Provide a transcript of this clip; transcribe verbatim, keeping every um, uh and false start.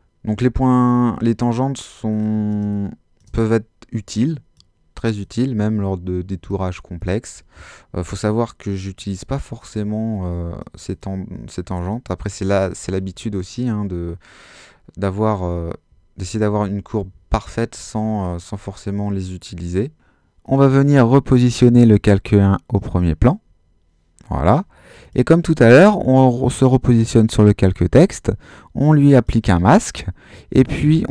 Donc les points, les tangentes sont, peuvent être utiles, très utiles, même lors de détourages complexes. Il euh, faut savoir que j'utilise pas forcément euh, ces, tan ces tangentes. Après c'est là, c'est l'habitude aussi hein, de d'avoir euh, d'essayer d'avoir une courbe parfaite sans, euh, sans forcément les utiliser. On va venir repositionner le calque un au premier plan. Voilà. Et comme tout à l'heure, on se repositionne sur le calque texte, on lui applique un masque, et puis